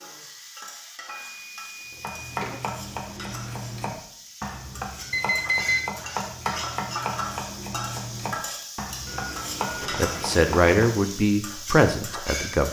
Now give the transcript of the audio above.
That said writer would be present at the government